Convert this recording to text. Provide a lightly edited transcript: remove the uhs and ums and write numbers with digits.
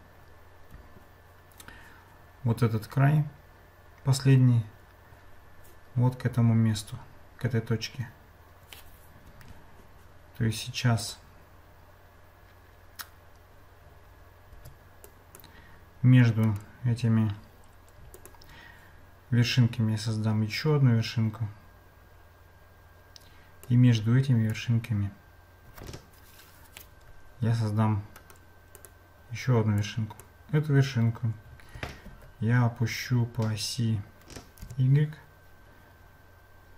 вот этот край последний вот к этому месту, к этой точке. То есть сейчас между этими вершинками я создам еще одну вершинку. И между этими вершинками я создам еще одну вершинку. Эту вершинку я опущу по оси Y